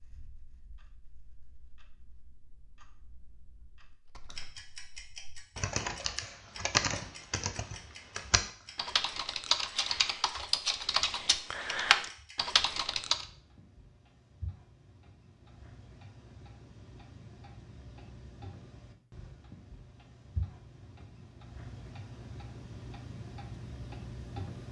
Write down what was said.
(no speech)